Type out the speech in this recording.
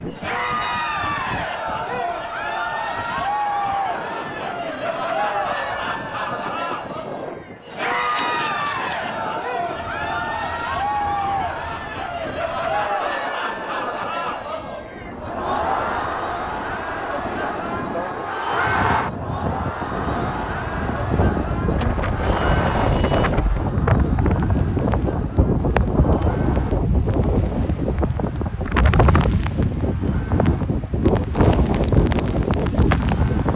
(no speech)